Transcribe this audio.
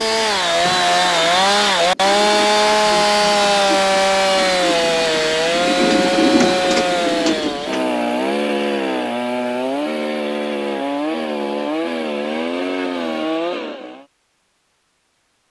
(no speech)